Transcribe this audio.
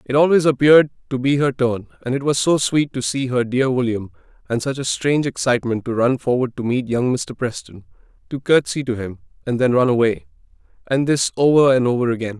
It always appeared to be her turn, and it was so sweet to see her dear William, and such a strange excitement to run forward to meet young Mr. Preston, to curtsy to him, and then run away. And this over and over again.